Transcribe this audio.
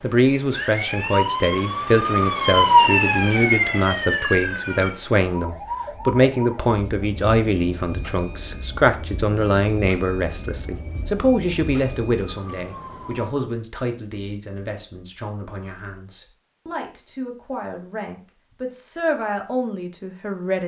The breeze was fresh and quite steady, filtering itself through the denuded mass of twigs without swaying them, but making the point of each ivy leaf on the trunks scratch its underlying neighbour restlessly. Suppose you should be left a widow some day, with your husband's title deeds and investments thrown upon your hands. Light to acquired rank, but servile only to heredity.